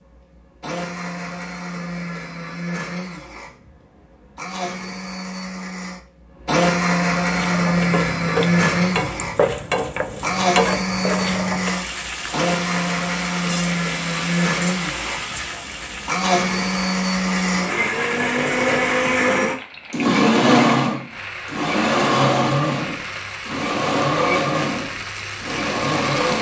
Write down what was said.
(no speech)